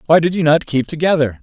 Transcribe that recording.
Why did you not keep together?